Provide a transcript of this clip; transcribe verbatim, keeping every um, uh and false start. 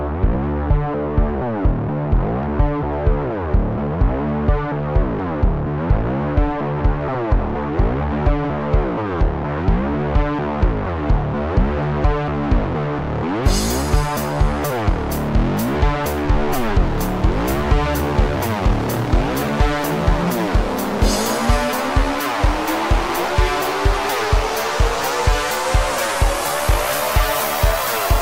(no speech)